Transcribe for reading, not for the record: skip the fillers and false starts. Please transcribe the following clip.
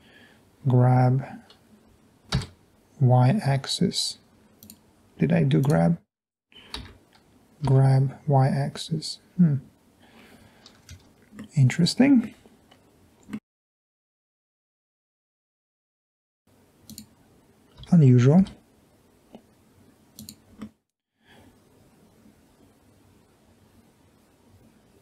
grab y-axis. Did I do grab? Grab y-axis. Interesting. Unusual.